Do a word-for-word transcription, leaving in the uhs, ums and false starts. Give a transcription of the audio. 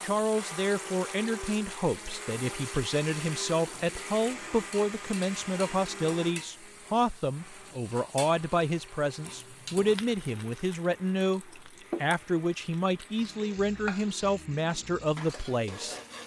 Charles therefore entertained hopes that if he presented himself at Hull before the commencement of hostilities, Hotham, overawed by his presence, would admit him with his retinue, after which he might easily render himself master of the place.